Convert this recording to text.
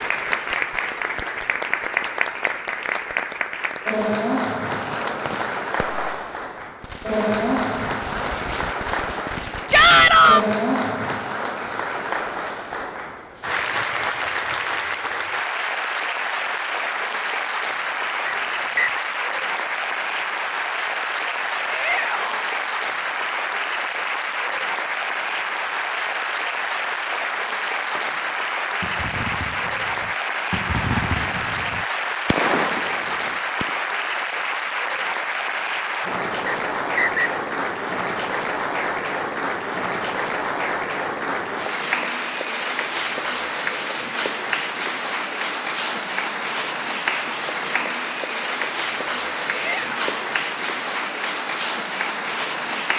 (no speech)